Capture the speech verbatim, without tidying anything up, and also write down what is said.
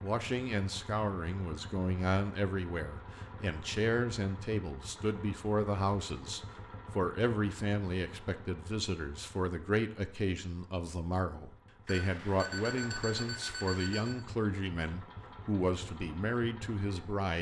Washing and scouring was going on everywhere, and chairs and tables stood before the houses, for every family expected visitors for the great occasion of the morrow. They had brought wedding presents for the young clergyman who was to be married to his bride